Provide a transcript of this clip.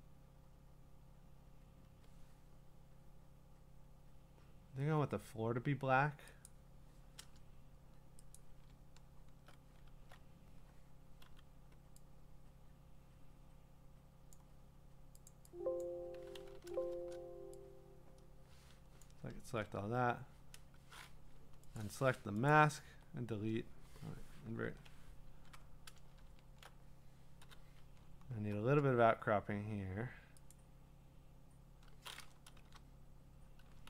I think I want the floor to be black. So I can select all that and select the mask and delete. All right, invert. I need a little bit of outcropping here.